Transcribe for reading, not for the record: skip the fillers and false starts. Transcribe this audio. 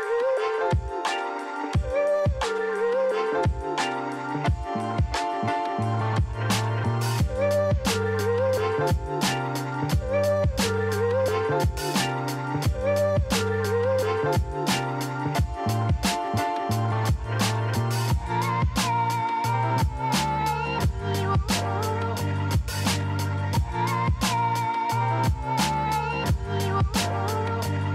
(no speech)